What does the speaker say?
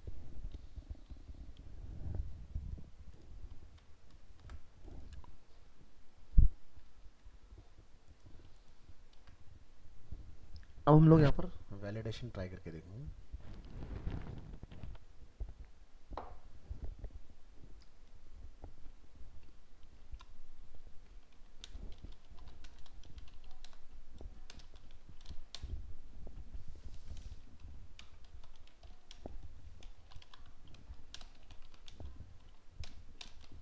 अब हम लोग यहाँ पर वैलिडेशन ट्राई करके देखेंगे।